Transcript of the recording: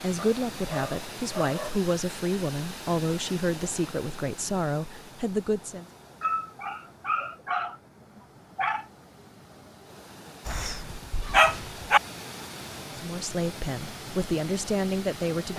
As good luck would have it, his wife, who was a free woman, although she heard the secret with great sorrow, had the good sense. More slave pen, with the understanding that they were to